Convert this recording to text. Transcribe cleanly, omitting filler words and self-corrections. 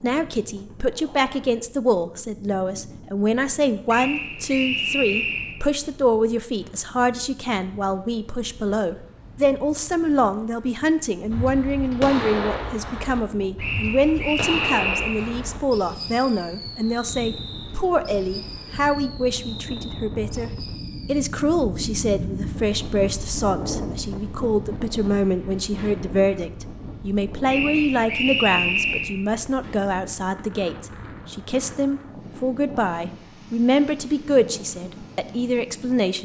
"Now, Kitty, put your back against the wall," said Lois, "and when I say 1, 2, 3, push the door with your feet as hard as you can while we push below. Then all summer long they'll be hunting and wondering what has become of me, and when the autumn comes and the leaves fall off they'll know, and they'll say, 'Poor Ellie, how we wish we treated her better.'" "It is cruel," she said with a fresh burst of sobs, as she recalled the bitter moment when she heard the verdict. "You may play where you like in the grounds, but you must not go outside the gate." She kissed them for good bye. "Remember to be good," she said. At either explanation